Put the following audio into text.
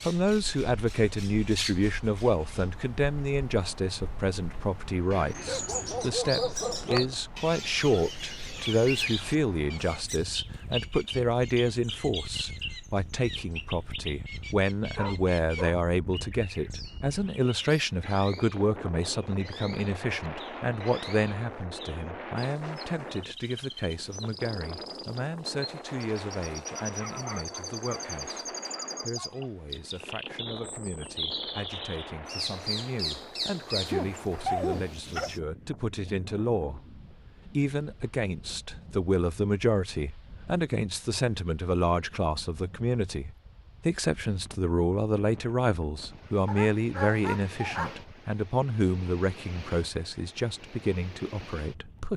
From those who advocate a new distribution of wealth and condemn the injustice of present property rights, the step is quite short to those who feel the injustice and put their ideas in force by taking property when and where they are able to get it. As an illustration of how a good worker may suddenly become inefficient and what then happens to him, I am tempted to give the case of McGarry, a man 32 years of age and an inmate of the workhouse. There is always a fraction of a community agitating for something new and gradually forcing the legislature to put it into law, even against the will of the majority and against the sentiment of a large class of the community. The exceptions to the rule are the late arrivals, who are merely very inefficient and upon whom the wrecking process is just beginning to operate.